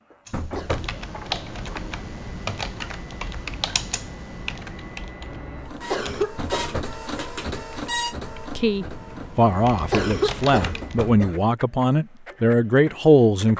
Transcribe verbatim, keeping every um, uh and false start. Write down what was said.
Key. Far off, it looks flat, but when you walk upon it, there are great holes and